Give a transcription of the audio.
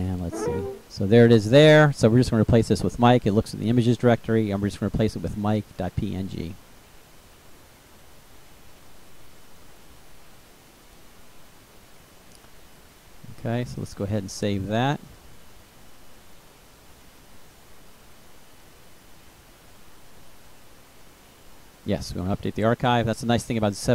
And let's see. So there it is there. So we're just going to replace this with Mike. It looks at the images directory, and we're just going to replace it with Mike.png. Okay, so let's go ahead and save that. Yes, we want to update the archive. That's the nice thing about